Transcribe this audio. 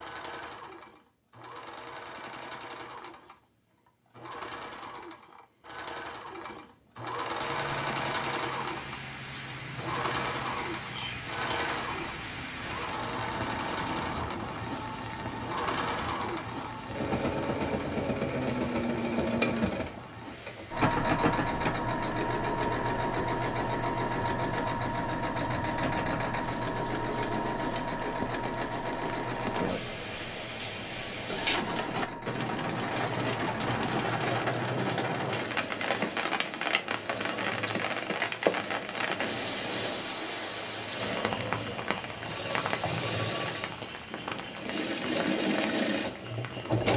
(no speech)